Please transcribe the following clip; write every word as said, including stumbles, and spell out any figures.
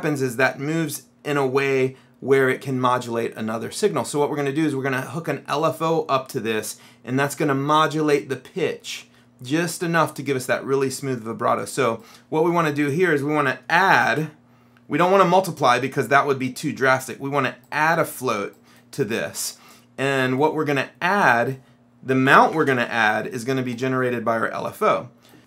happens is that moves in a way where it can modulate another signal. So what we're going to do is we're going to hook an L F O up to this, and that's going to modulate the pitch just enough to give us that really smooth vibrato. So what we want to do here is we want to add, we don't want to multiply because that would be too drastic. We want to add a float to this. And what we're going to add, the mount we're going to add is going to be generated by our L F O.